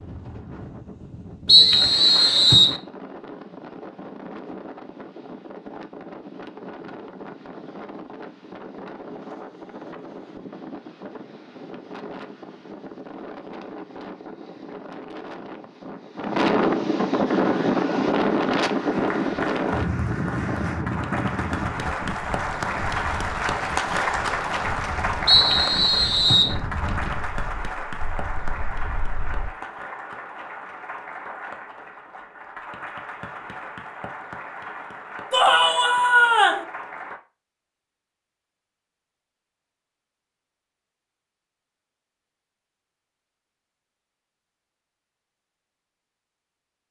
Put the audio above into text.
(no speech)